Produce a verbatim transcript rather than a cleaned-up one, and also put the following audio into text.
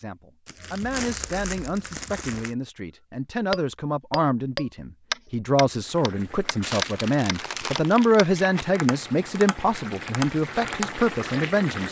Example. A man is standing unsuspectingly in the street, and ten others come up armed and beat him. He draws his sword and quits himself like a man, but the number of his antagonists makes it impossible for him to effect his purpose and avenge himself.